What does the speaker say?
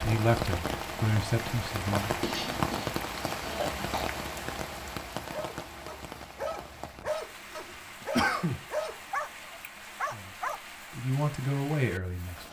He left her for the acceptance of mother. You want to go away early next week?